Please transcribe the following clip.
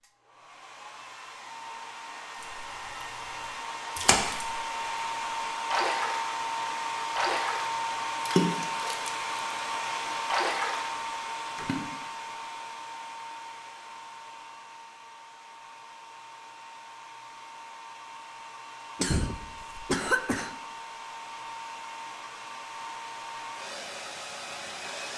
(no speech)